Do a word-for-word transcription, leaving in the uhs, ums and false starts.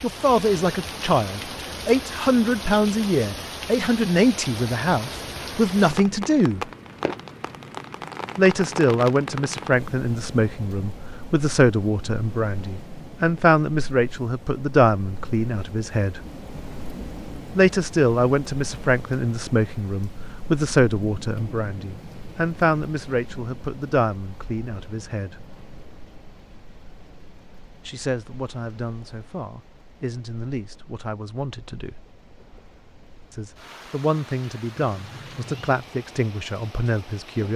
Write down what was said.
Your father is like a child. eight hundred pounds a year, eight hundred eighty with a house, with nothing to do. Later still, I went to Mister Franklin in the smoking room, with the soda water and brandy, and found that Miss Rachel had put the diamond clean out of his head. Later still, I went to Mister Franklin in the smoking room, with the soda water and brandy, and found that Miss Rachel had put the diamond clean out of his head. She says that what I have done so far isn't in the least what I was wanted to do. Says the one thing to be done was to clap the extinguisher on Penelope's curiosity.